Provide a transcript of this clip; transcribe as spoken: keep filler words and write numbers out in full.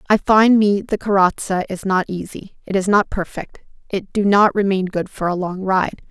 I find meat, the corazza, is not easy. It is not perfect. It do not remain good for a long ride.